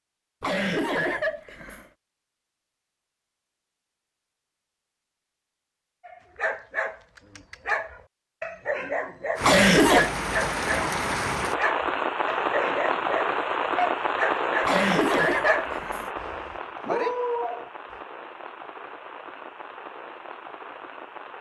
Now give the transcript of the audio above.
(no speech)